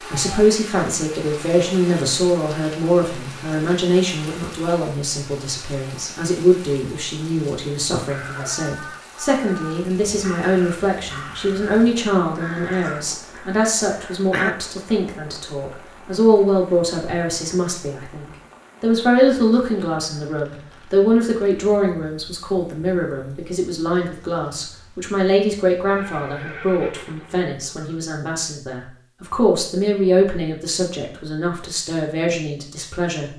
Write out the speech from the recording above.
I suppose he fancied that if Virginie never saw or heard more of him, her imagination would not dwell on his simple disappearance, as it would do if she knew what he was suffering for her sake. Secondly, and this is my own reflection, she was an only child and an heiress, and as such was more apt to think than to talk, as all well-brought-up heiresses must be, I think. There was very little looking-glass in the room, though one of the great drawing-rooms was called the mirror-room because it was lined with glass, which my lady's great-grandfather had brought from Venice when he was ambassador there. Of course, the mere reopening of the subject was enough to stir Virginie to displeasure,